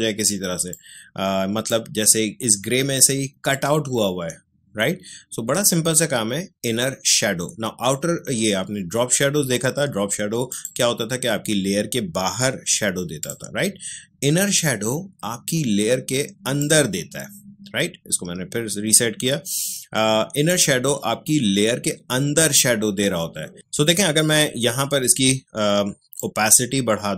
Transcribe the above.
है किसी तरह से, मतलब जैसे इस ग्रे में से ही कट आउट हुआ है, राइट। सो बड़ा सिंपल सा काम है, इनर शेडो। नाउ आउटर, ये आपने ड्रॉप शेडो देखा था, ड्रॉप शेडो क्या होता था कि आपकी लेयर के बाहर शेडो देता था, राइट। इनर शेडो आपकी लेयर के अंदर देता है, राइट। इसको मैंने फिर रीसेट किया। इनर शेडो आपकी लेयर के अंदर शेडो दे रहा होता है। सो देखें, अगर मैं यहाँ पर इसकी ओपेसिटी बढ़ा